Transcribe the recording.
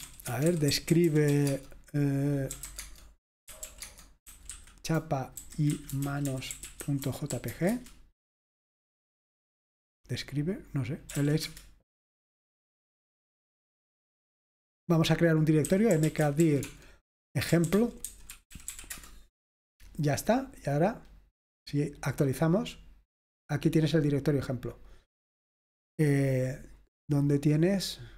A ver, describe chapa y manos.jpg. Describe, no sé, él es. Vamos a crear un directorio, mkdir ejemplo. Ya está. Y ahora, si actualizamos, aquí tienes el directorio ejemplo. Donde tienes